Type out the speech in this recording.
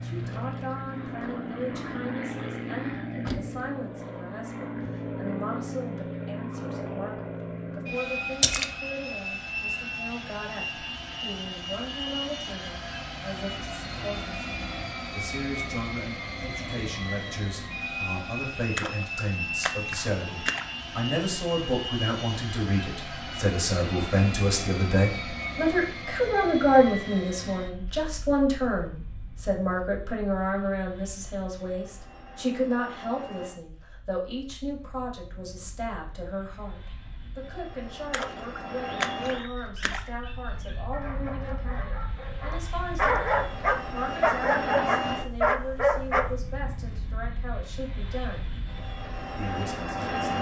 She taught Dawn that village kindness is ended in the silence of her husband and the monosyllabic answers of Margaret. Before the things were cleared away, Mr. Hale got up. He leaned one hand on the table as if to support himself. The serious drama and education lectures are other favourite entertainments of the cerebral. I never saw a book without wanting to read it, said a cerebral friend to us the other day. Mother, come round the garden with me this morning, just one turn, said Margaret, putting her arm around Mrs. Hale's waist. She could not help listening, though each new project was a stab to her heart. The cook and Charlotte worked together with willing arms and stout hearts at all the moving and packing, and as far as the cooking, Margaret's avid instincts enabled her to see what was best and to direct how it should be done. Here was Mrs.